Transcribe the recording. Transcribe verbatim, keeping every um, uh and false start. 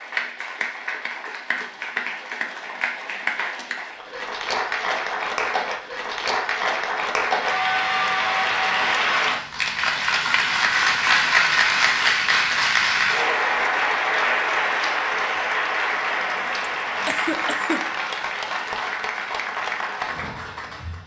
(no speech)